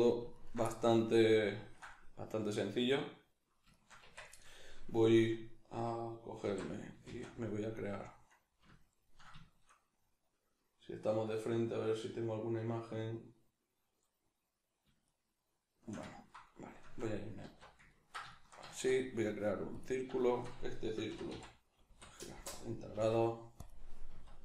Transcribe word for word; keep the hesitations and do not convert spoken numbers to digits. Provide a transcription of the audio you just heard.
bastante, bastante sencillo. Voy a cogerme y me voy a crear. Si estamos de frente, a ver si tengo alguna imagen. Bueno, vale, voy a irme así, voy a crear un círculo, este círculo, treinta grados.